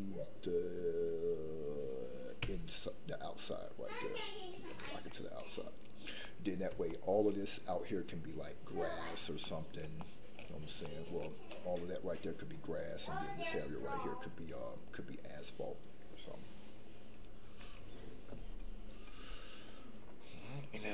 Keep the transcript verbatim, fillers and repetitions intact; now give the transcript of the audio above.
the inside, the outside right there. Lock it to the outside. Then that way, all of this out here can be like grass or something. You know what I'm saying? Well, all of that right there could be grass, and then this area right here could be uh could be asphalt or something.